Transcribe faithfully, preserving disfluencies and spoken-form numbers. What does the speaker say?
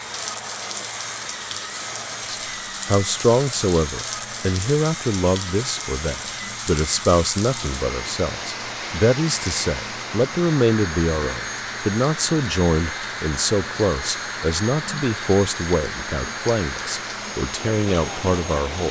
How strong soever, and hereafter love this or that, but espouse nothing but ourselves. That is to say, let the remainder be our own, but not so joined and so close as not to be forced away without claying us, or tearing out part of our whole.